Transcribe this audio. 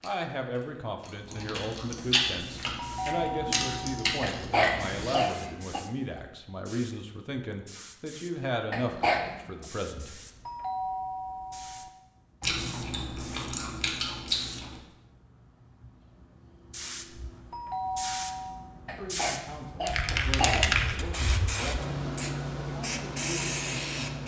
I have every confidence in your ultimate good sense, and I guess you'll see the point without my elaborating what the meat axe, my reasons for thinking that you've had enough college for the present. Operating council, where the workers are elected, the council is